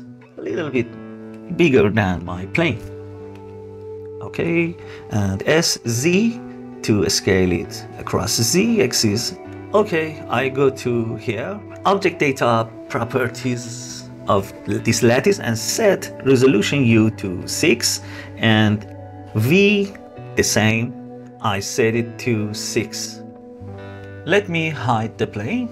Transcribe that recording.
a little bit bigger than my plane. Okay, and SZ to scale it across the Z-axis. Okay, I go to here, object data properties of this lattice, and set resolution U to 6 and V the same. I set it to 6. Let me hide the plane.